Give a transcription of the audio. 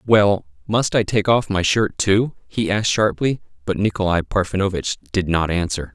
"Well, must I take off my shirt too?" he asked sharply, but Nikolai Parfenovitch did not answer.